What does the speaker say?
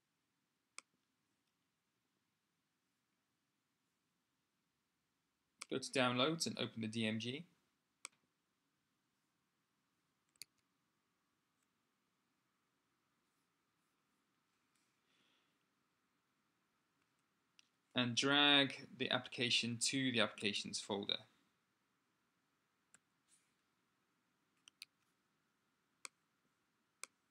Go to Downloads and open the DMG. And drag the application to the Applications folder.